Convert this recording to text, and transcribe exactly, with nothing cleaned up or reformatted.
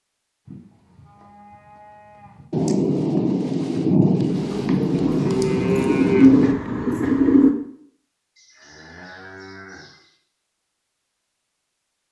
(no speech)